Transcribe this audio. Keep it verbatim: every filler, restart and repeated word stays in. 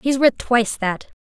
He's worth twice that.